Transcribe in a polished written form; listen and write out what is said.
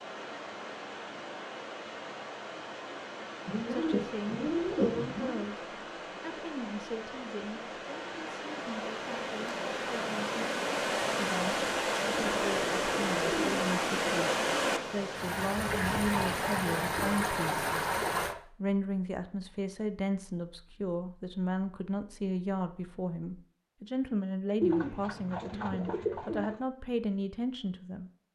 Such a thing could be heard. Nothing more so teasing than concealing their titles for argument. Rendering the atmosphere so dense and obscure that a man could not see a yard before him. A gentleman and lady were passing at the time, but I had not paid any attention to them.